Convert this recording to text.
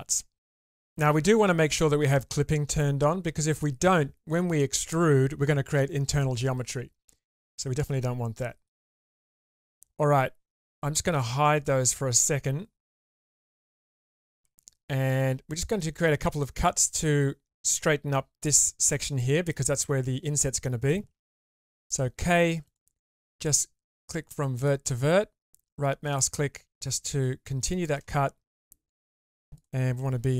parts. Now we do want to make sure that we have clipping turned on, because if we don't, when we extrude, we're going to create internal geometry. So we definitely don't want that. All right, I'm just going to hide those for a second. And we're just going to create a couple of cuts to straighten up this section here, because that's where the inset's going to be. So K, just click from vert to vert, right mouse click just to continue that cut. And we want to be